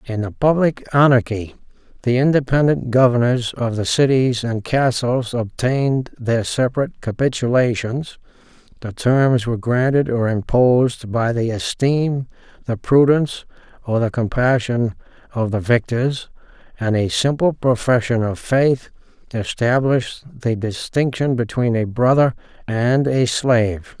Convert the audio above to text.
In the public anarchy, the independent governors of the cities and castles obtained their separate capitulations. The terms were granted or imposed by the esteem, the prudence, or the compassion of the victors, and a simple profession of faith established the distinction between a brother and a slave.